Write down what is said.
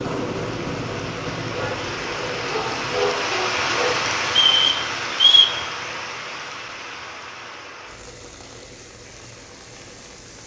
(no speech)